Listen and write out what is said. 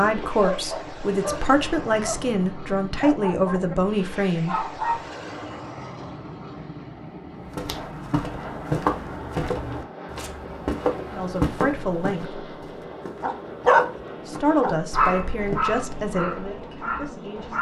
corpse, with its parchment-like skin drawn tightly over the bony frame. Nails of frightful length. Startled us by appearing just as it lived countless ages.